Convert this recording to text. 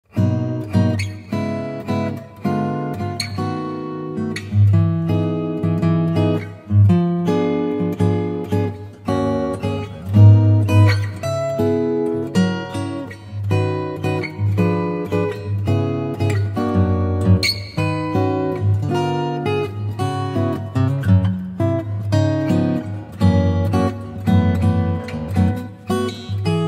(no speech)